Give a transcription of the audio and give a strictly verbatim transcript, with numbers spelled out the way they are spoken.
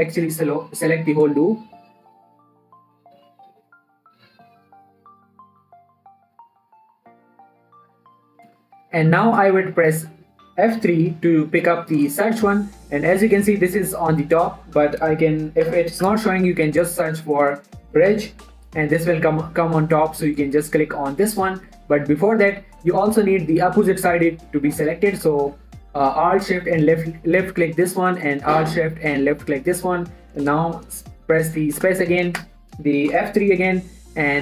actually select the whole loop. And now I would press F three to pick up the search one, and as you can see this is on the top, but I can, if it's not showing, you can just search for bridge and this will come come on top, so you can just click on this one. But before that you also need the opposite side to be selected, so uh, Alt Shift and left left click this one, and Alt Shift and left click this one, and now press the space again, the F three again, and